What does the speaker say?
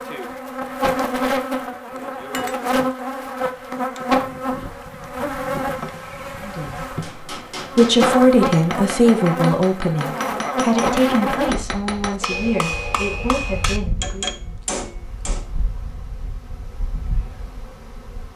which afforded him a favorable opening. Had it taken place only once a year, it would have been